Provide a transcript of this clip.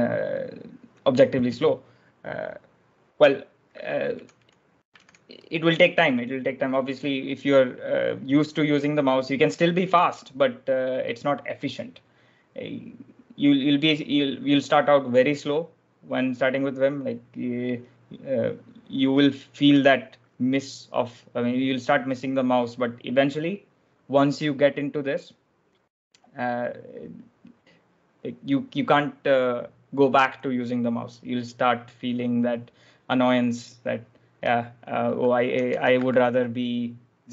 objectively slow. It will take time. Obviously, if you're used to using the mouse, you can still be fast, but it's not efficient. You'll start out very slow when starting with Vim. Like you will feel that miss of. You'll start missing the mouse, but eventually, once you get into this, you can't go back to using the mouse. You'll start feeling that annoyance that I would rather be